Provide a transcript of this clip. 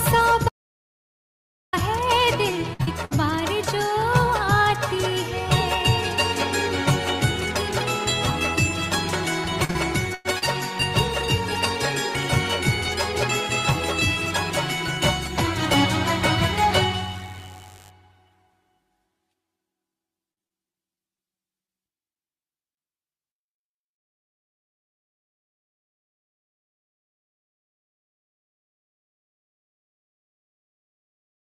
(no speech)